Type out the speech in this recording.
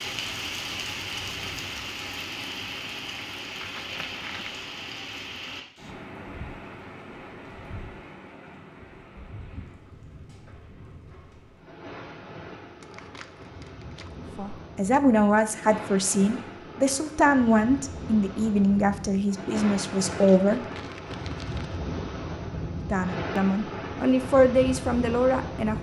As Abu Nawas had foreseen, the Sultan went in the evening after his business was over. Only 4 days from the Lora and a